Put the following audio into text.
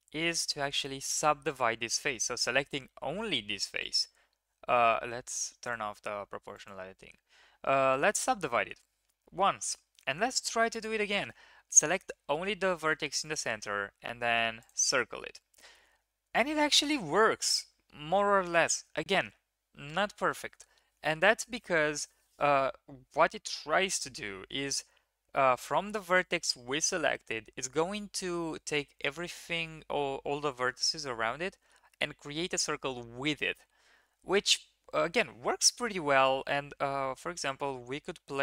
is to actually subdivide this face. So selecting only this face. Let's turn off the proportional editing. Let's subdivide it once, and let's try to do it again. Select only the vertex in the center and then circle it. And it actually works, more or less. Again, not perfect. And that's because what it tries to do is from the vertex we selected, it's going to take everything, all the vertices around it, and create a circle with it, which again works pretty well. And for example, we could play